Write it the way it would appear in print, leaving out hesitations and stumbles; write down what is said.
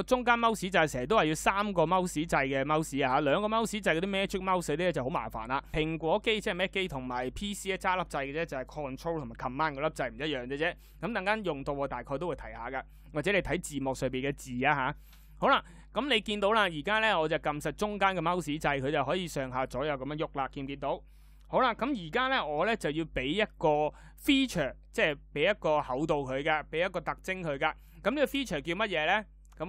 中間 mouse 就係成日都話要3個 mouse 掣嘅 mouse 啊，兩個 mouse 掣嗰啲 Magic Mouse 咧就好麻煩啦。蘋果機即係 Mac 機同埋 PC 咧揸粒掣嘅啫，就係 Control 同埋 Command 嗰粒掣唔一樣嘅啫。咁等間用到我大概都會提下噶，或者你睇字幕上邊嘅字啊嚇。好啦，咁你見到啦，而家咧我就撳實中間嘅 mouse 掣，佢就可以上下左右咁樣喐啦，見唔見到？好啦，咁而家咧我咧就要俾一個 feature， 即係俾一個厚度佢噶，俾一個特徵佢噶。咁呢個 feature 叫乜嘢咧？咁